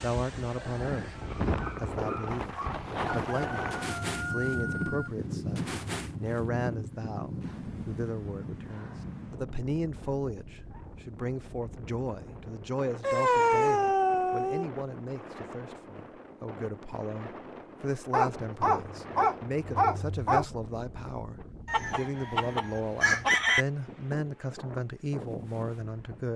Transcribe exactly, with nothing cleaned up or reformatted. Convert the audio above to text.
Thou art not upon earth, as thou believest, but lightning, fleeing its appropriate site, ne'er ran as thou, who thitherward returnest. But the Penean foliage should bring forth joy to the joyous Delphic day, when any one it makes to thirst for. O good Apollo, for this last emprise, make of me such a vessel of thy power, giving the beloved laurel out. Then men accustomed unto evil more than unto good